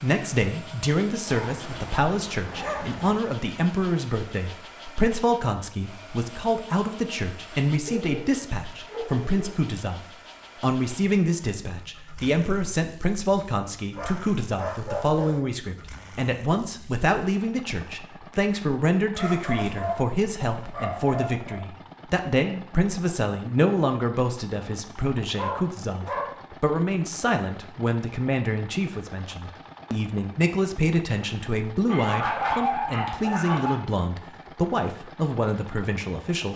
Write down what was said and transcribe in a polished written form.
Next day, during the service at the palace church in honor of the emperor's birthday, Prince Volkonsky was called out of the church and received a dispatch from Prince Kutuzov. On receiving this dispatch, the emperor sent Prince Volkonsky to Kutuzov with the following rescript, and at once, without leaving the church, thanks were rendered to the Creator for his help and for the victory. That day, Prince Vasily no longer boasted of his protégé Kutuzov, but remained silent when the commander-in-chief was mentioned. In the evening, Nicholas paid attention to a blue-eyed, plump and pleasing little blonde, the wife of one of the provincial officials,